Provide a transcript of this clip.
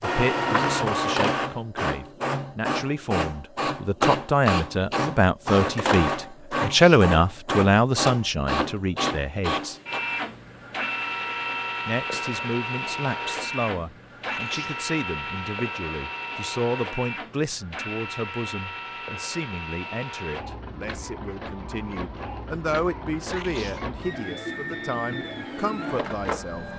The pit is a saucer-shaped concave, naturally formed, with a top diameter of about 30 feet, and shallow enough to allow the sunshine to reach their heads. Next, his movements lapsed slower, and she could see them individually. She saw the point glisten towards her bosom and seemingly enter it. Less it will continue, and though it be severe and hideous for the time, comfort thyself